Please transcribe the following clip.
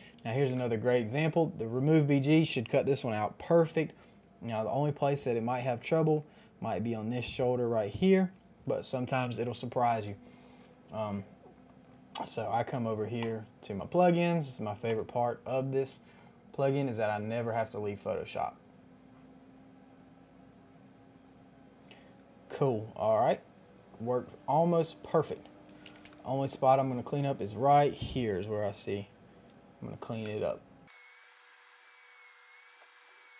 Now here's another great example. The remove BG should cut this one out perfect. Now the only place that it might have trouble might be on this shoulder right here, but sometimes it'll surprise you. So I come over here to my plugins. This is my favorite part of this plugin, is that I never have to leave Photoshop. Cool, all right, worked almost perfect. Only spot I'm gonna clean up is right here is where I see I'm gonna clean it up.